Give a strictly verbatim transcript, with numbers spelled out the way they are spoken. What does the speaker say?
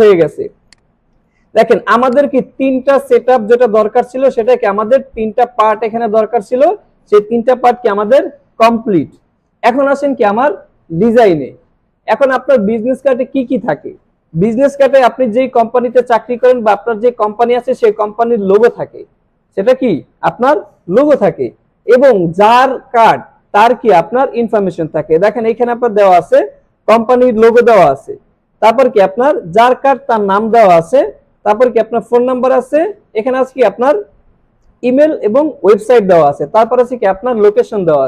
হয়ে গেছে। দেখেন আমাদের কি তিনটা সেটআপ যেটা দরকার ছিল সেটা কি আমাদের তিনটা পার্ট এখানে দরকার ছিল, সেই তিনটা পার্ট কি আমাদের কমপ্লিট। এখন আসেন কি আমার ডিজাইনে। এখন আপনার বিজনেস কার্ডে কি কি থাকে? বিজনেস কার্ডে আপনি যেই কোম্পানিতে চাকরি করেন বা আপনার যে কোম্পানি আছে সেই কোম্পানির লোগো থাকে, সেটা কি আপনার লোগো থাকে, এবং যার কার্ড তার কি আপনার ইনফরমেশন থাকে। দেখেন এখানে আপনার দেওয়া আছে কোম্পানির লোগো দেওয়া আছে, তারপর কি আপনার যার কার্ড তার নাম দেওয়া আছে, তারপর কি আপনার ফোন নাম্বার আছে, এখানে আছে কি আপনার ইমেল এবং ওয়েবসাইট দেওয়া আছে, তারপর আছে কি আপনার লোকেশন দেওয়া আছে।